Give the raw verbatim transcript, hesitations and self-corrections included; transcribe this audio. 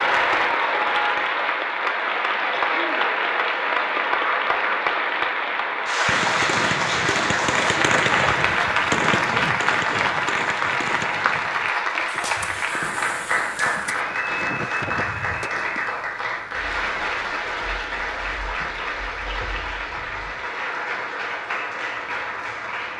(no speech)